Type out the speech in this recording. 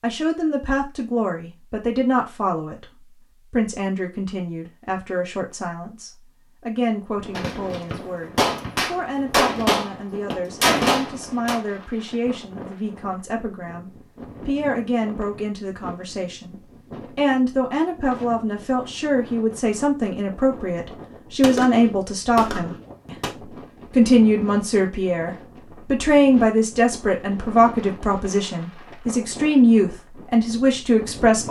I showed them the path to glory, but they did not follow it," Prince Andrew continued, after a short silence, again quoting Napoleon's words. Before Anna Pavlovna and the others had begun to smile their appreciation of the Vicomte's epigram, Pierre again broke into the conversation. And, though Anna Pavlovna felt sure he would say something inappropriate, she was unable to stop him. Continued Monsieur Pierre, betraying by this desperate and provocative proposition his extreme youth and his wish to express